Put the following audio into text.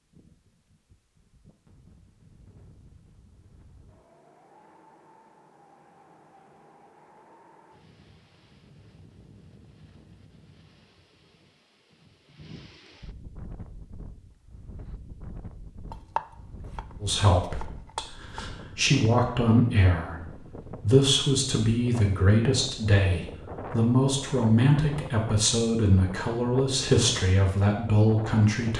Help. She walked on air. This was to be the greatest day, the most romantic episode in the colorless history of that dull country town.